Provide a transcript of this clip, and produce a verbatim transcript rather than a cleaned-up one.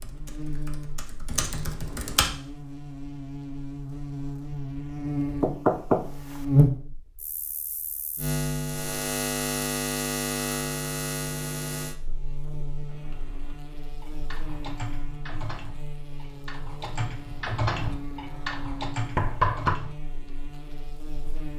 (no speech)